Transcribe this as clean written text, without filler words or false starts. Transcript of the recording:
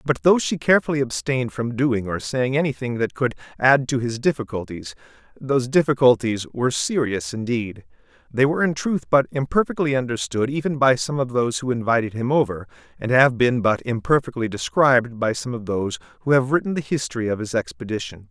But though she carefully abstained from doing or saying anything that could add to his difficulties, those difficulties were serious indeed. They were in truth but imperfectly understood even by some of those who invited him over, and have been but imperfectly described by some of those who have written the history of his expedition.